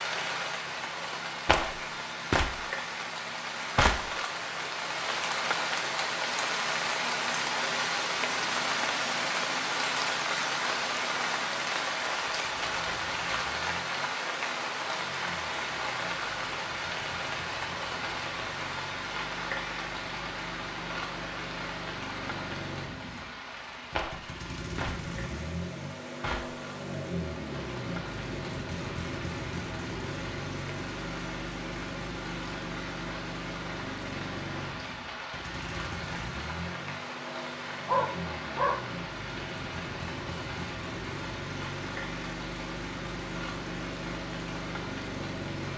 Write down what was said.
(no speech)